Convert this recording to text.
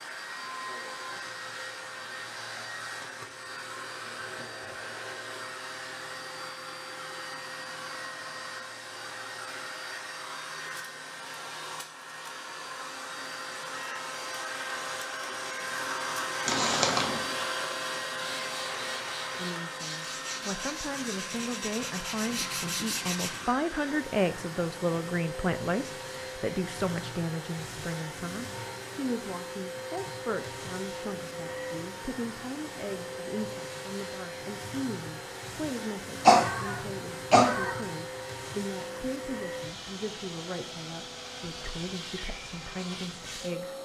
Well, sometimes in a single day, I find and eat almost 500 eggs of those little green plant lice that do so much damage in the spring and summer. He was walking headfirst on the trunk of that tree, picking tiny eggs of insects from the bark and seeing them sway his muscles until they slowly turned in that clear position as if he were right side up. He was twig and she kept some tiny insect eggs